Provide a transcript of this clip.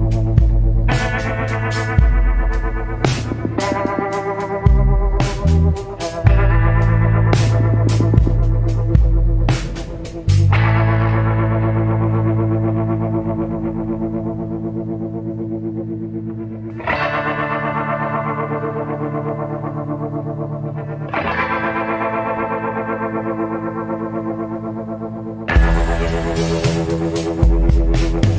(no speech)